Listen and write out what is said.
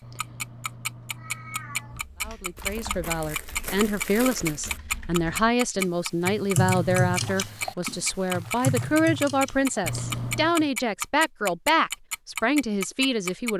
Loudly praised her valor and her fearlessness, and their highest and most knightly vow thereafter was to swear by the courage of our princess. Down Ajax, back girl, back! Sprang to his feet as if he would